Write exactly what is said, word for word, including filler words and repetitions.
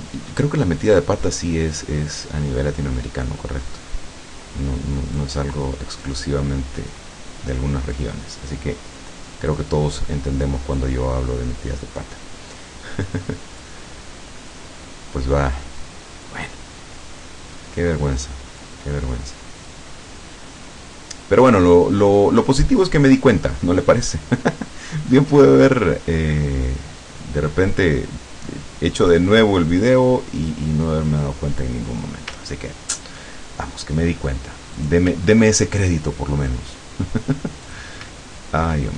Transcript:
creo que la metida de pata sí es, es a nivel latinoamericano, correcto. No, no, no es algo exclusivamente de algunas regiones. Así que creo que todos entendemos cuando yo hablo de metidas de pata. Pues va. Bueno. Qué vergüenza. Qué vergüenza. Pero bueno, lo, lo, lo positivo es que me di cuenta, ¿no le parece? Bien pude haber eh, de repente hecho de nuevo el video y, y no haberme dado cuenta en ningún momento. Así que, vamos, que me di cuenta. Deme, deme ese crédito por lo menos. Ay, hombre.